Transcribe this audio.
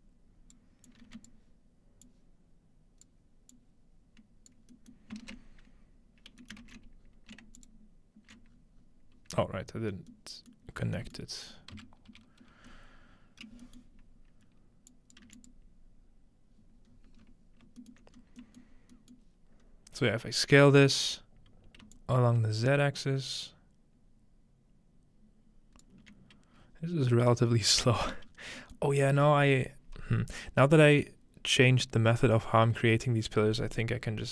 Oh, right, I didn't connect it. So yeah, if I scale this along the z-axis, this is relatively slow. Oh yeah, no, now that I changed the method of how I'm creating these pillars, I think I can just